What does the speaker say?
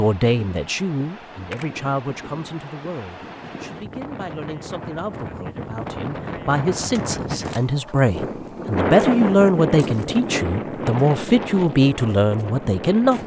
ordained that you, and every child which comes into the world, should begin by learning something of the world about him by his senses and his brain. And the better you learn what they can teach you, the more fit you will be to learn what they cannot